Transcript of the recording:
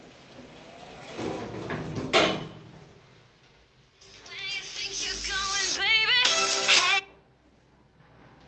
(no speech)